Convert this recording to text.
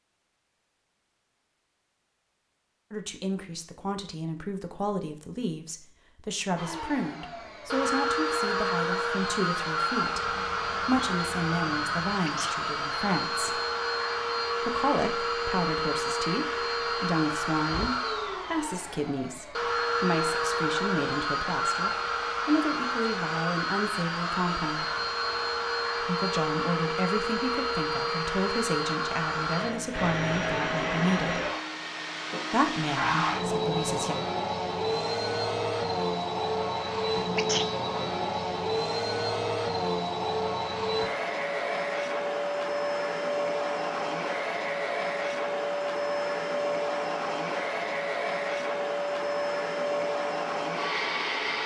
In order to increase the quantity and improve the quality of the leaves, the shrub is pruned so as not to exceed the height of from 2 to 3 feet, much in the same manner as the vine is treated in France. For colic, powdered horse's teeth, dung of swine, ass's kidneys, mice excretion made into a plaster, another equally vile and unsavory compound. Uncle John ordered everything he could think of and told his agent to add whatever the supply man thought might be needed. "That man," said Louise's young.